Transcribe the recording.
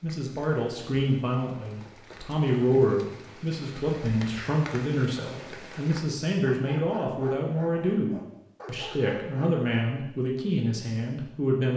Mrs. Bartle screamed violently. Tommy roared. Mrs. Clifton shrunk within herself, and Mrs. Sanders made off without more ado. Stick, another man, with a key in his hand, who had been